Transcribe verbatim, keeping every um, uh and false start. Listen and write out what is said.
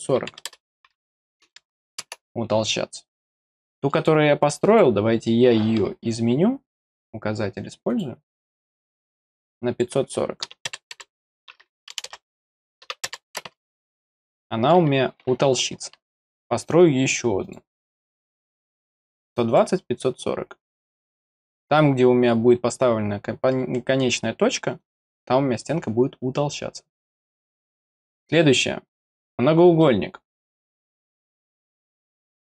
сорок. Утолщаться. Ту, которую я построил, давайте я ее изменю. Указатель использую. На пятьсот сорок. Она у меня утолщится. Построю еще одну. сто двадцать, пятьсот сорок. Там, где у меня будет поставлена конечная точка, там у меня стенка будет утолщаться. Следующее. Многоугольник.